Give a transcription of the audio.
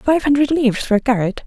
500 leaves for a carrot.